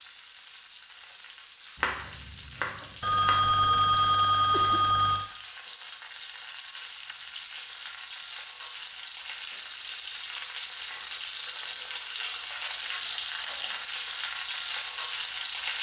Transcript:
(no speech)